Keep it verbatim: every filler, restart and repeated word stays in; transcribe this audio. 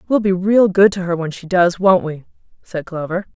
We'll be real good to her when she does, won't we?" said Clover.